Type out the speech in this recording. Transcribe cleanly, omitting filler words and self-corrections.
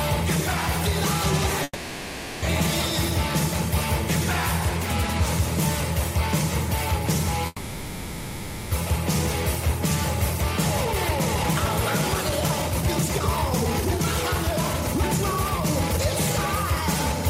(no speech)